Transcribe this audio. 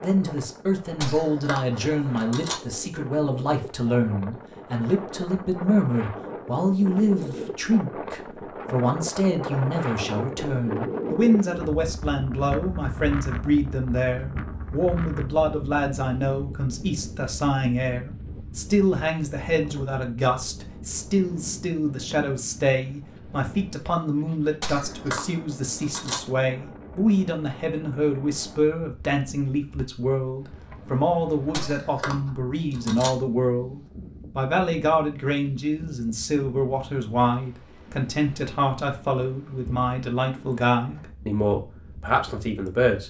Then to this earthen bowl did I adjourn My lip the secret well of life to learn, And lip to lip it murmured, "While you live, drink, for once dead you never shall return." The winds out of the westland blow, my friends have breathed them there. Warm with the blood of lads I know comes east the sighing air. Still hangs the hedge without a gust, still, still the shadows stay. My feet upon the moonlit dust pursues the ceaseless way. Buoyed on the heaven-heard whisper of dancing leaflets whirled From all the woods that autumn bereaves in all the world. By valley-guarded granges and silver waters wide, Content at heart I followed with my delightful guide. Anymore, perhaps not even the birds.